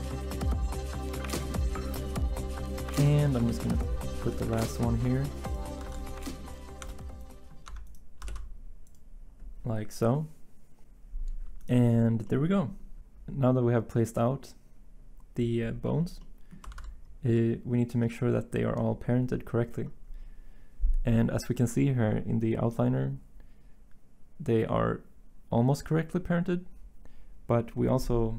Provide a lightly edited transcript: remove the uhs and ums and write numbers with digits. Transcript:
And I'm just going to put the last one here, like so. And there we go. Now that we have placed out the bones, we need to make sure that they are all parented correctly. And as we can see here in the outliner, they are almost correctly parented, but we also